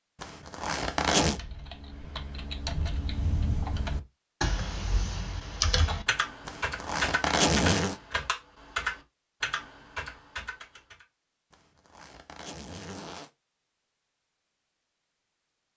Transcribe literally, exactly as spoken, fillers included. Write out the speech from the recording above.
(no speech)